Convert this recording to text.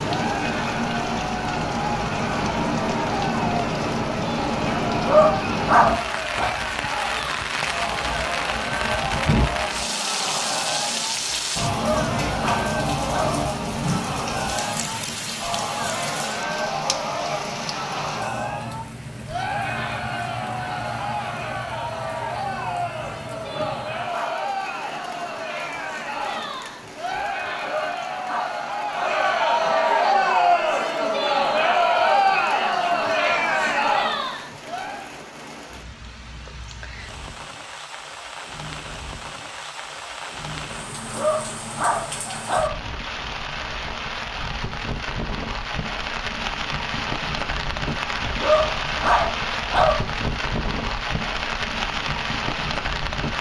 (no speech)